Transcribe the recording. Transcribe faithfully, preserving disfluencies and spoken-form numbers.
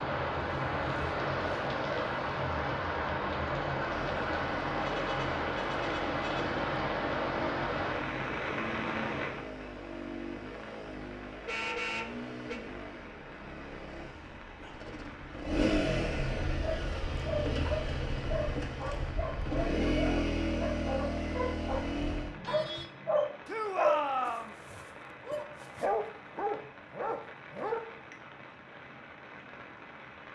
(no speech)